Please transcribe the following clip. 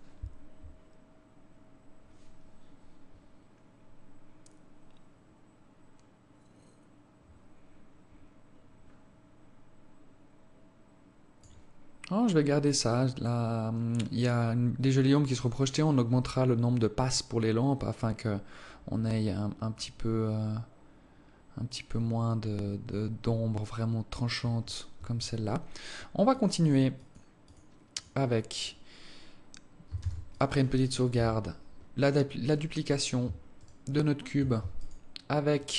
Oh, je vais garder ça. Là, il y a des jolies ombres qui seront projetées. On augmentera le nombre de passes pour les lampes afin qu'on ait un petit peu moins d'ombres vraiment tranchantes comme celle-là. On va continuer avec, après une petite sauvegarde, la duplication de notre cube avec